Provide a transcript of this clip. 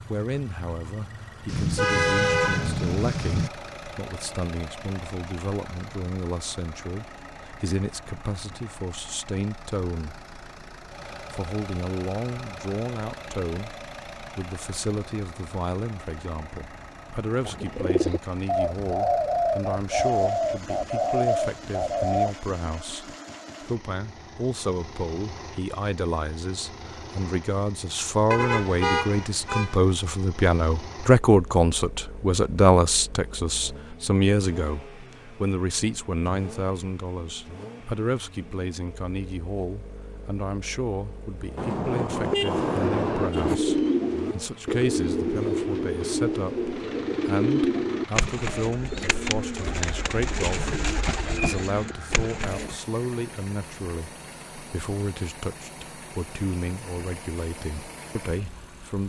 wherein, however, he considers the instrument still lacking, notwithstanding its wonderful development during the last century, is in its capacity for sustained tone, for holding a long, drawn-out tone with the facility of the violin, for example. Paderewski plays in Carnegie Hall, and I'm sure would be equally effective in the Opera House. Chopin, also a Pole, he idolizes and regards as far and away the greatest composer for the piano. Record concert was at Dallas, Texas, some years ago, when the receipts were $9,000. Paderewski plays in Carnegie Hall, and I'm sure would be equally effective in the Opera House. In such cases, the pianoforte is set up, and, after the film of Frost has been scraped off, is allowed to thaw out slowly and naturally, before it is touched for tuning or regulating.